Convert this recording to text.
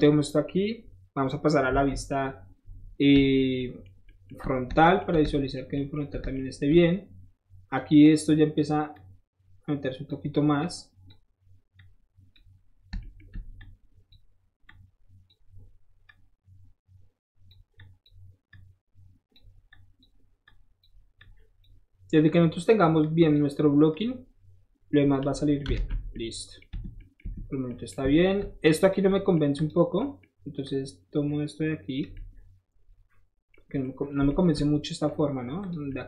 Tengo esto aquí. Vamos a pasar a la vista frontal para visualizar que el frontal también esté bien. Aquí esto ya empieza a meterse un poquito más. Desde que nosotros tengamos bien nuestro blocking, lo demás va a salir bien. Listo. Por el momento está bien. Esto aquí no me convence un poco. Entonces tomo esto de aquí. Que no me convence mucho esta forma, ¿no?